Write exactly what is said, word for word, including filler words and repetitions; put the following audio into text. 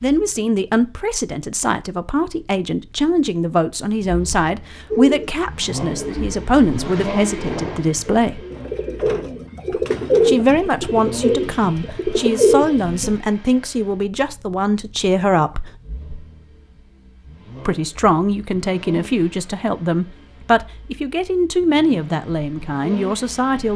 Then we've seen the unprecedented sight of a party agent challenging the votes on his own side with a captiousness that his opponents would have hesitated to display. She very much wants you to come. She is so lonesome and thinks you will be just the one to cheer her up. Pretty strong, you can take in a few just to help them. But if you get in too many of that lame kind, your society will